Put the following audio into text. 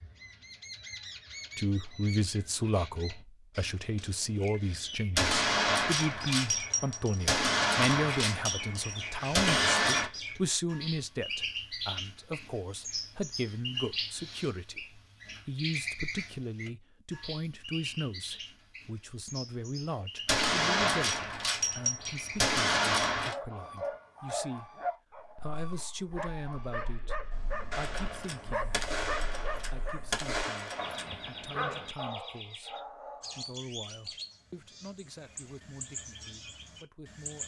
to revisit Sulaco. I should hate to see all these changes. It would be Antonio. Many of the inhabitants of the town district were soon in his debt, and, of course, had given good security. He used particularly to point to his nose, which was not very large, but very delicate, and conspicuously aquiline. You see, however stupid I am about it, I keep thinking, from time to time, of course, not all the while, lived not exactly with more dignity, but with more